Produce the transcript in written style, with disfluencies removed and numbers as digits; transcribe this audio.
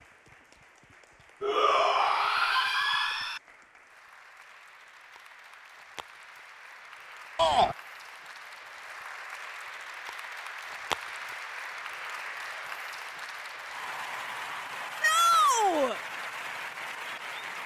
Oh! No!